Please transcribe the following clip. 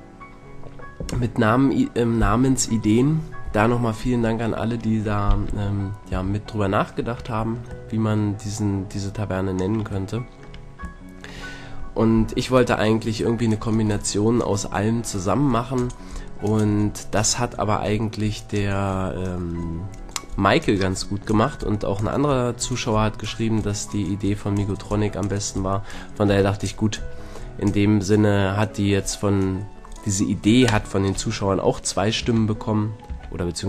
mit Namensideen. Da nochmal vielen Dank an alle, die da mit drüber nachgedacht haben, wie man diese Taverne nennen könnte. Und ich wollte eigentlich irgendwie eine Kombination aus allem zusammen machen, und das hat aber eigentlich der Michael ganz gut gemacht, und auch ein anderer Zuschauer hat geschrieben, dass die Idee von Migotronic am besten war. Von daher dachte ich, gut, in dem Sinne hat diese Idee hat von den Zuschauern auch 2 Stimmen bekommen, oder beziehungsweise